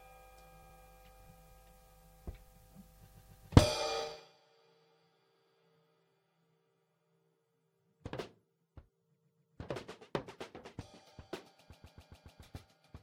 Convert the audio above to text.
(no speech)